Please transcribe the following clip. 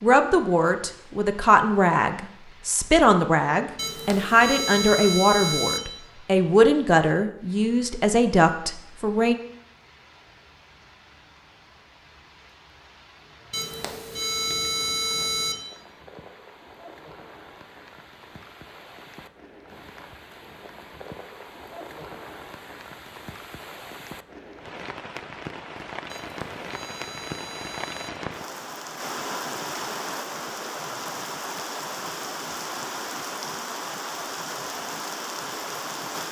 Rub the wart with a cotton rag, spit on the rag, and hide it under a water board, a wooden gutter used as a duct for rain.